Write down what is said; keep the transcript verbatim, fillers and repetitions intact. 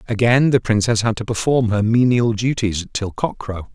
Again, the princess had to perform her menial duties till cockcrow.